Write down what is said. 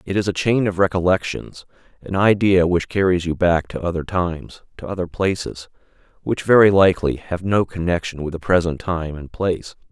It is a chain of recollections, an idea which carries you back to other times, to other places, which very likely have no connection with the present time and place.